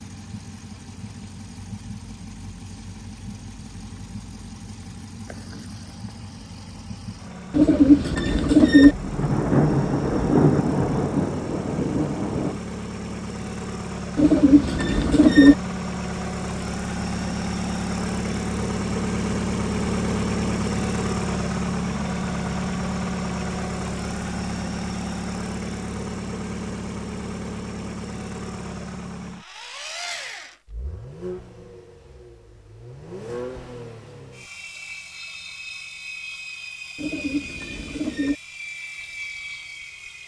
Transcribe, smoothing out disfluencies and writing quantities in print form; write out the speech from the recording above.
(no speech)